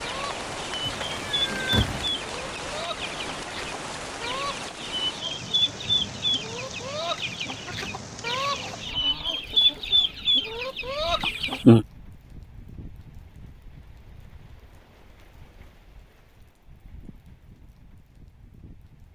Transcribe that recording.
(no speech)